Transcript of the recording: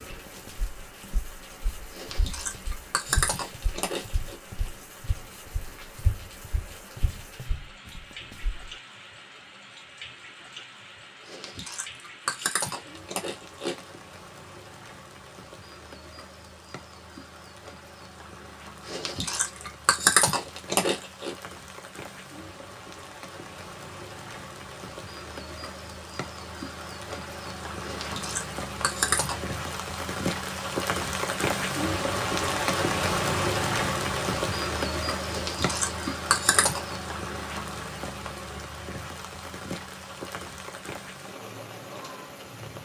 (no speech)